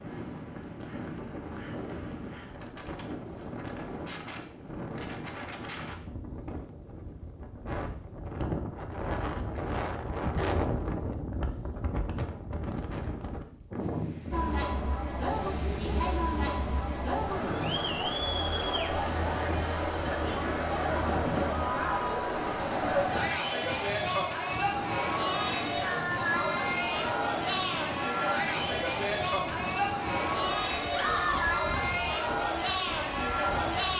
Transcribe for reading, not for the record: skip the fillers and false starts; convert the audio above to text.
(no speech)